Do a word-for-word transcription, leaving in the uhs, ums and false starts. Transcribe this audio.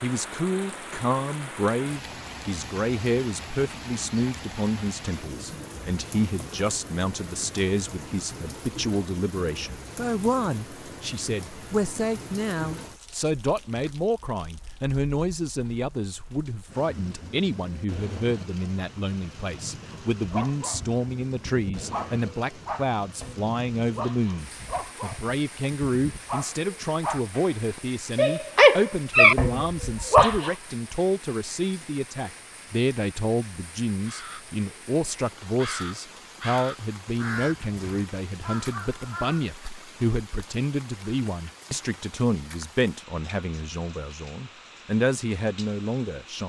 He was cool, calm, brave. His grey hair was perfectly smoothed upon his temples, and he had just mounted the stairs with his habitual deliberation. Go on, she said. We're safe now. So Dot made more crying, and her noises and the others would have frightened anyone who had heard them in that lonely place, with the wind storming in the trees and the black clouds flying over the moon. The brave kangaroo, instead of trying to avoid her fierce enemy, opened her little arms and stood erect and tall to receive the attack. There they told the Djinns, in awestruck voices, how it had been no kangaroo they had hunted but the Bunyip, who had pretended to be one. District Attorney was bent on having a Jean Valjean, and as he had no longer Jean